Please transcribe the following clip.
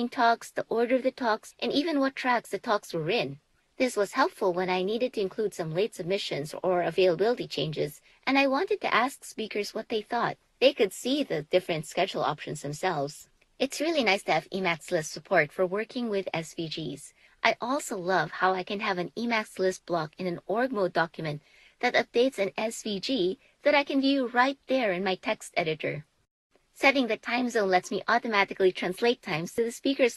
talks, the order of the talks, and even what tracks the talks were in. This was helpful when I needed to include some late submissions or availability changes, and I wanted to ask speakers what they thought. They could see the different schedule options themselves. It's really nice to have Emacs List support for working with SVGs. I also love how I can have an Emacs List block in an org mode document that updates an SVG that I can view right there in my text editor. Setting the time zone lets me automatically translate times to the speaker's